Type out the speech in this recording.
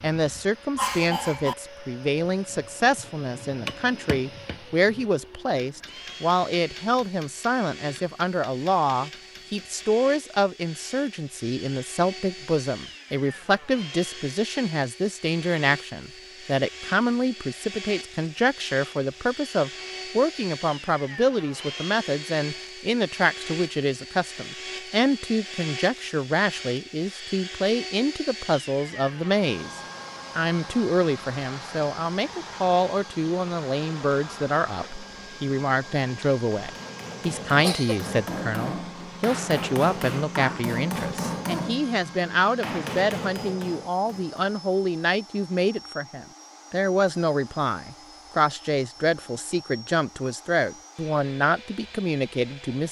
and the circumstance of its prevailing successfulness in the country where he was placed, while it held him silent as if under a law, heaped stores of insurgency in the Celtic bosom. A reflective disposition has this danger in action, that it commonly precipitates conjecture for the purpose of working upon probabilities with the methods and in the tracks to which it is accustomed. And to conjecture rashly is to play into the puzzles of the maze. I'm too early for him, so I'll make a call or two on the lame birds that are up, he remarked and drove away. He's kind to you, said the colonel. He'll set you up and look after your interests. And he has been out of his bed hunting you all the unholy night you've made it for him. There was no reply. Crossjay's dreadful secret jumped to his throat, one not to be communicated to Miss